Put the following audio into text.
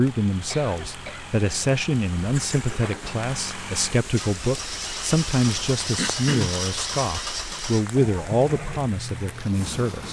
in themselves, that a session in an unsympathetic class, a skeptical book, sometimes just a sneer or a scoff, will wither all the promise of their coming service.